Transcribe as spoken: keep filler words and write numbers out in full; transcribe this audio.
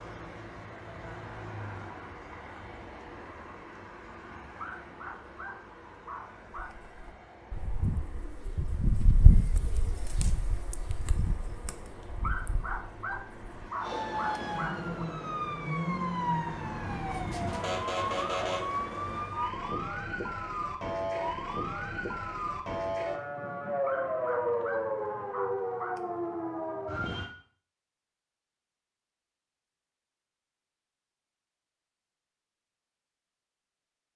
(no speech)